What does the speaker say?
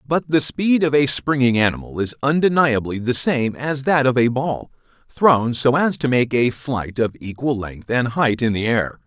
But the speed of a springing animal is undeniably the same as that of a ball, thrown so as to make a flight of equal length and height in the air.